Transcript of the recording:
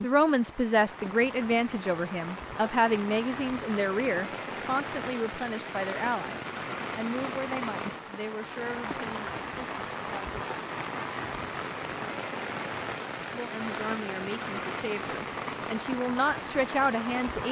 The Romans possessed the great advantage over him of having magazines in their rear, constantly replenished by their allies, and move where they might, they were sure of obtaining subsistence without difficulty. And his army are making to save her, and she will not stretch out a hand to